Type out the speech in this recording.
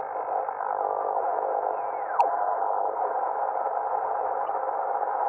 (no speech)